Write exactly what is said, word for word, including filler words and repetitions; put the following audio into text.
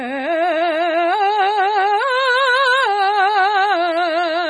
(no speech)